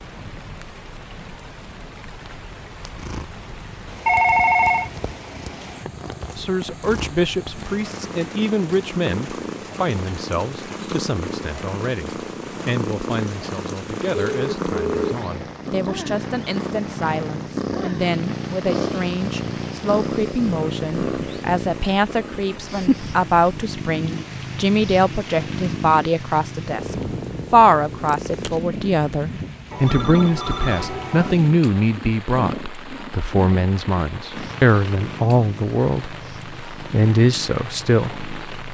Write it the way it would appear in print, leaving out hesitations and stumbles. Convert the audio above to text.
Officers, archbishops, priests, and even rich men find themselves to some extent already, and will find themselves altogether as time goes on. There was just an instant's silence, and then, with a strange, slow creeping motion, as a panther creeps when about to spring, Jimmie Dale projected his body across the desk, far across it toward the other. And to bring this to pass, nothing new need be brought to four men's minds. Fairer than all the world, and is so still.